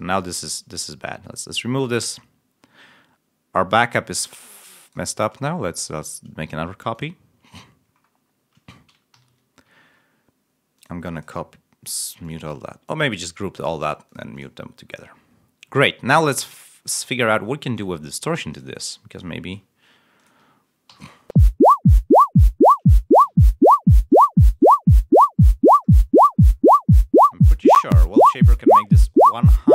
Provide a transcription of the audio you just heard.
Now this is bad. Let's remove this. Our backup is messed up now. Let's make another copy. I'm gonna mute all that, or maybe just group all that and mute them together. Great. Now let's figure out what we can do with distortion to this, because maybe. I'm pretty sure World Shaper can make this 100.